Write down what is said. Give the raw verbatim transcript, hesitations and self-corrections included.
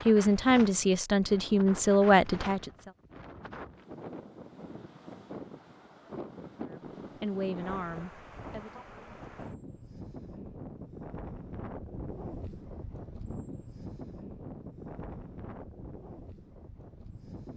He was in time to see a stunted human silhouette detach itself and wave an arm.